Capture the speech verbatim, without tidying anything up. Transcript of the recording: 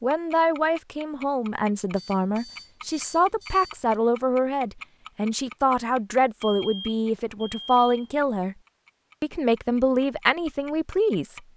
"When thy wife came home," answered the farmer, "she saw the pack saddle over her head, and she thought how dreadful it would be if it were to fall and kill her." "We can make them believe anything we please,"